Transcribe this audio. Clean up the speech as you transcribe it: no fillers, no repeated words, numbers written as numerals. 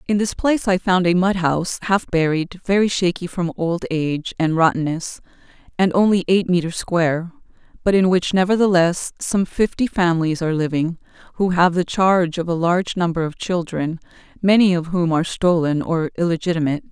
In this place I found a mud house, half buried, very shaky from old age and rottenness, and only 8 meters square, but in which nevertheless some 50 families are living, who have the charge of a large number of children, many of whom are stolen or illegitimate.